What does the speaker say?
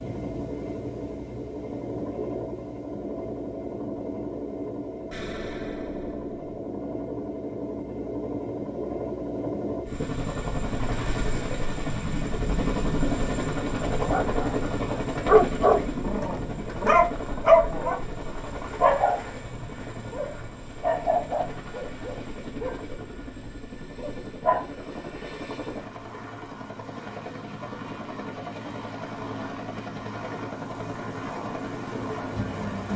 (no speech)